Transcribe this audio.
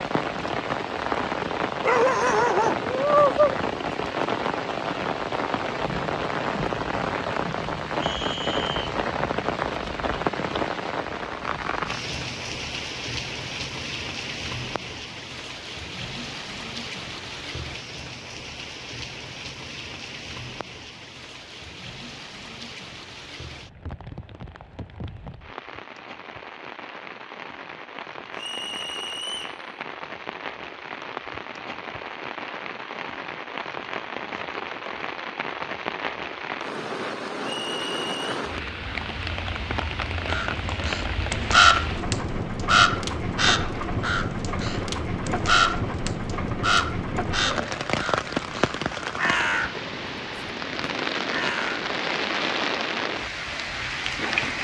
(no speech)